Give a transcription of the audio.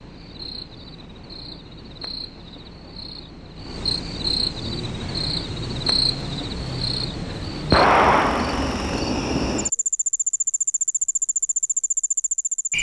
(no speech)